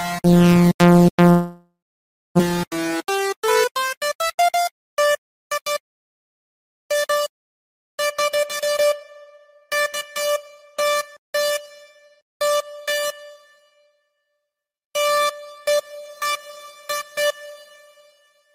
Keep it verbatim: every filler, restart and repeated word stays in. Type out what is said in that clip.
(no speech)